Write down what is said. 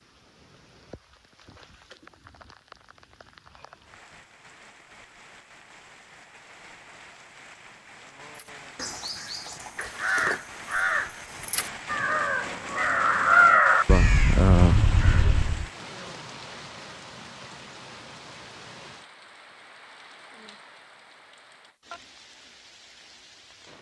(no speech)